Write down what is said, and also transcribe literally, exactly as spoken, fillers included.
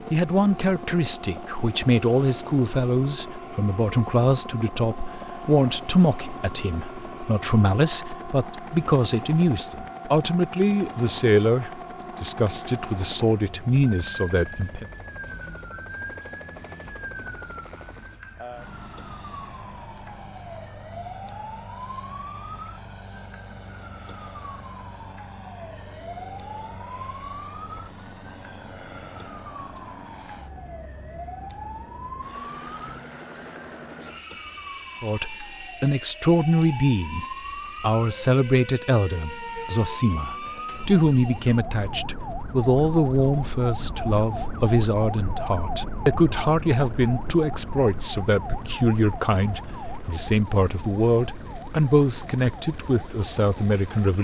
He had one characteristic which made all his schoolfellows, from the bottom class to the top, want to mock at him, not from malice, but because it amused them. Ultimately, the sailor, disgusted with the sordid meanness of their impediment, an extraordinary being, our celebrated elder, Zosima, to whom he became attached with all the warm first love of his ardent heart. There could hardly have been two exploits of that peculiar kind in the same part of the world, and both connected with the South American Revolution.